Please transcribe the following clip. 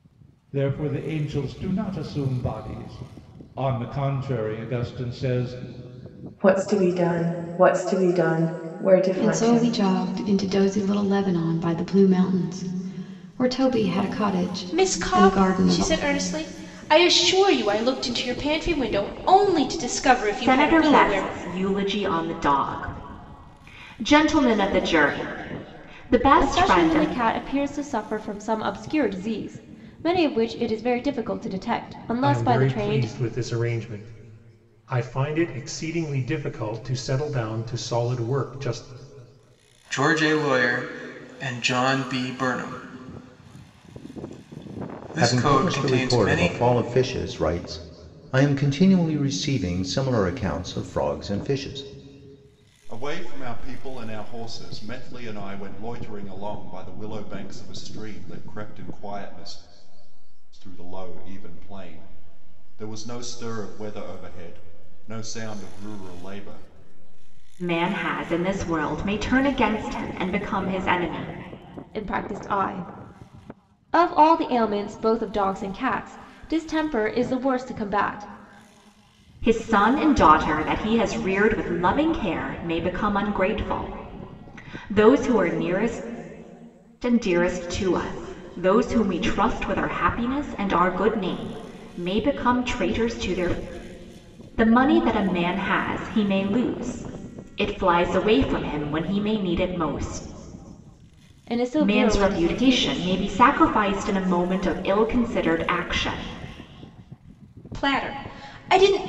Therefore the angels do not assume bodies. On the contrary, Augustine says, "What's to be done? What's to be done? Where to find him?" And so we jogged into dozy little Lebanon by the Blue Mountains, where Toby had a cottage. "Miss Cobb," she said earnestly, "I assure you I looked into your pantry window only to discover if you had a willow ware." Senator West's eulogy on the dog. Gentlemen of the jury, the best friend when the cat appears to suffer from some obscure disease, many of which it is very difficult to detect, unless by the trained... I am very pleased with this arrangement. I find it exceedingly difficult to settle down to solid work just... George A. Lawyer and John B. Burnham. This code contains many... of a fall of fishes, writes, I am continually receiving similar accounts of frogs and fishes. Away from our people and our horses, Methley and I went loitering along by the willow banks of a stream that crept in quietness through the low, even plain. There was no stir of weather overhead, no sound of rural labor. Man has, in this world, may turn against him and become his enemy. In practiced eye. Of all the ailments, both of dogs and cats, distemper is the worst to combat. His son and daughter that he has reared with loving care may become ungrateful. Those who are nearest and dearest to us, those whom we trust with our happiness and our good name, may become traitors to their... The money that a man has, he may lose. It flies away from him when he may need it most. Man's reputation may be sacrificed in a moment of ill-considered action. Platter. I didn't...